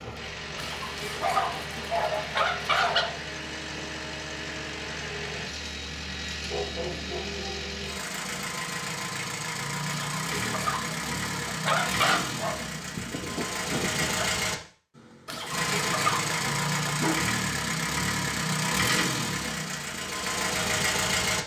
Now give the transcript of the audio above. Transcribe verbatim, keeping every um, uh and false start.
(no speech)